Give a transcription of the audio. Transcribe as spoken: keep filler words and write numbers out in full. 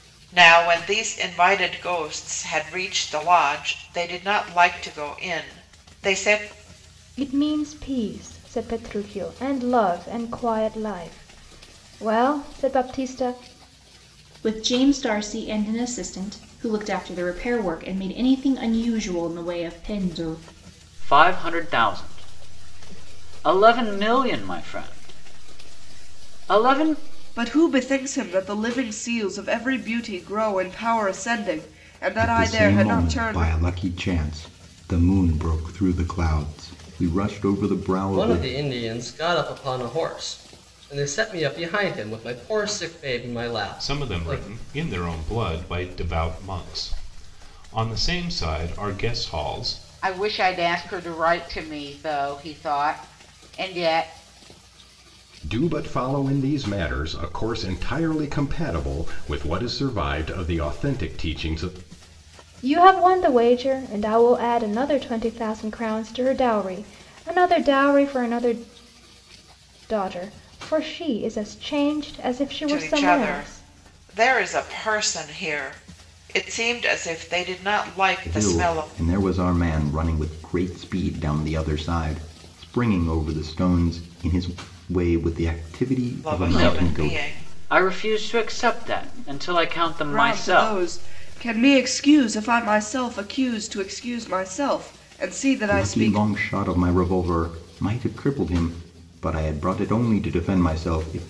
Now when these invited ghosts had reached the lodge, they did not like to go in. They said, "It means peace," said Petruchio, "and love and quiet life." "Well," said Baptista, with James Darcy and an assistant, who looked after the repair work and made anything unusual in the way of pins or... Five hundred thousand. Eleven million, my friend. Eleven... But who bethinks him that the living seals of every beauty grow in power ascending, and that I there had not turned... By a lucky chance, the moon broke through the clouds. We rushed over the brow of... One of the Indians got up upon a horse, and they set me up behind him with my poor sick babe in my lap. Some of them like, written in their own blood by devout monks. On the same side are guest halls. I wish I'd asked her to write to me, though, he thought, and yet... Do but follow in these matters a course entirely compatible with what has survived of the authentic teachings of... You have won the wager, and I will add another twenty thousand crowns to her dowry, another dowry for another daughter, for she is as changed as if she were someone else. There is a person here. It seemed as if they did not like the smell of... And there was our man running with great speed down the other side, springing over the stones in his way with the activity of a mountain goat. I refuse to accept that until I count them myself. Those can me excuse if I myself accuse to excuse myself, and see that I speak... The long shot of my revolver might have crippled him, but I had brought it only to defend myself if